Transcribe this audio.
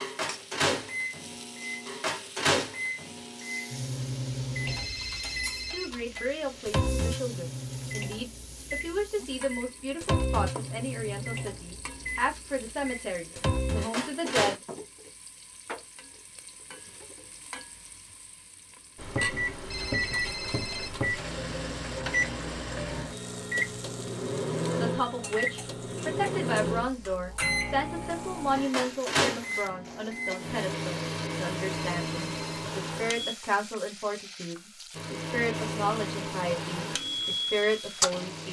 Great burial places for children. Indeed, if you wish to see the most beautiful spots of any Oriental city, ask for the cemetery, the home to the dead. The top of which, protected by a bronze door, stands a simple monumental urn of bronze on a stone pedestal, to understand the spirit of counsel and fortitude, the spirit of knowledge and piety, the spirit of holy fear.